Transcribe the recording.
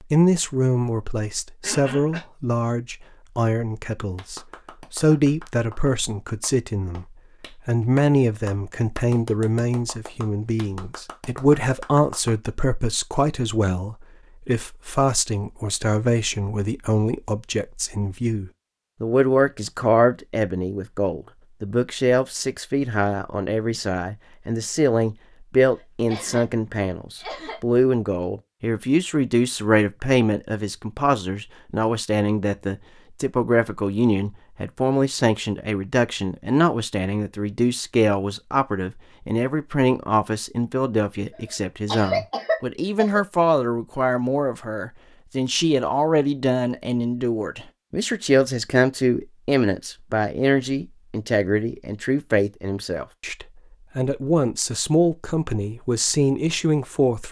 In this room were placed several large iron kettles, so deep that a person could sit in them, and many of them contained the remains of human beings. It would have answered the purpose quite as well if fasting or starvation were the only objects in view. The woodwork is carved ebony with gold. The bookshelves 6 feet high on every side, and the ceiling built in sunken panels, blue and gold. He refused to reduce the rate of payment of his compositors, notwithstanding that the Typographical Union had formally sanctioned a reduction, and notwithstanding that the reduced scale was operative in every printing office in Philadelphia except his own. Would even her father require more of her than she had already done and endured? Mr. Childs has come to eminence by energy, integrity, and true faith in himself. And at once a small company was seen issuing forth